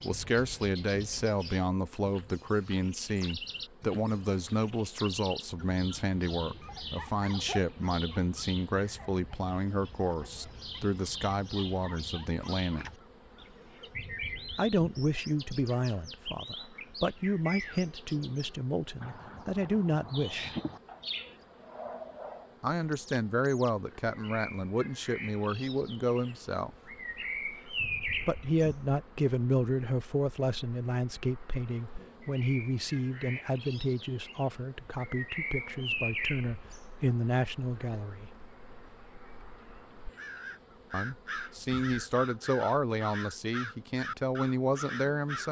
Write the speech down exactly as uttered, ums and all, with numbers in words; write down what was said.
will scarcely a day's sail beyond the flow of the Caribbean Sea that one of those noblest results of man's handiwork, a fine ship, might have been seen gracefully plowing her course through the sky-blue waters of the Atlantic. I don't wish you to be violent, Father, but you might hint to Mister Moulton that I do not wish. I understand very well that Captain Rattlin wouldn't ship me where he wouldn't go himself. But he had not given Mildred her fourth lesson in landscape painting when he received an advantageous offer to copy two pictures by Turner in the National Gallery. Seeing he started so early on the sea, he can't tell when he wasn't there himself.